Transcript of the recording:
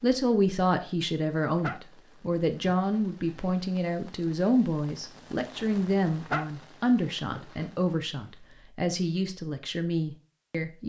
Little we thought he should ever own it, or that John would be pointing it out to his own boys, lecturing them on undershot and overshot, as he used to lecture me.